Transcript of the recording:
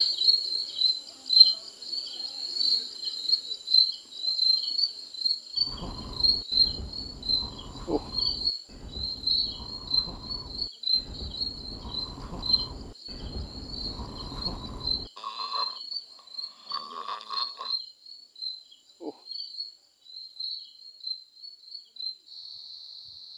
(no speech)